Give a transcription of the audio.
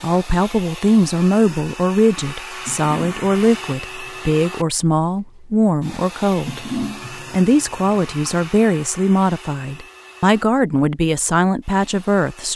All palpable things are mobile or rigid, solid or liquid, big or small, warm or cold. And these qualities are variously modified. My garden would be a silent patch of earth